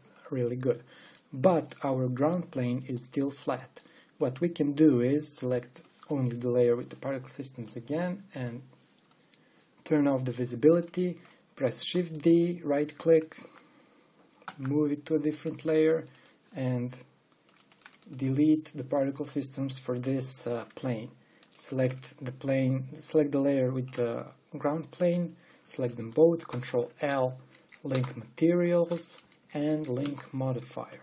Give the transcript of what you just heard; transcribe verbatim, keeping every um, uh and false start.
really good. But our ground plane is still flat. What we can do is select only the layer with the particle systems again and turn off the visibility, press Shift D, right click, move it to a different layer and delete the particle systems for this uh, plane. Select the plane, select the layer with the ground plane, select them both, Control L, link materials and link modifier.